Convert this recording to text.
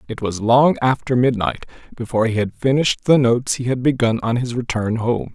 It was long after midnight before he had finished the notes he had begun on his return home.